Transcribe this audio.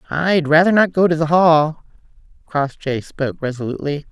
I'd rather not go to the hall. Crossjay spoke resolutely.